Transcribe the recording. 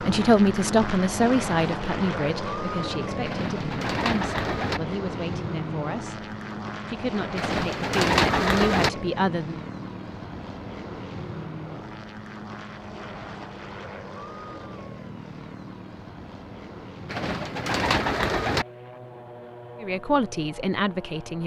And she told me to stop on the Surrey side of Putney Bridge because she expected to be my grandson. Well, he was waiting there for us. She could not dissipate the feeling that he knew how to be other than... qualities in advocating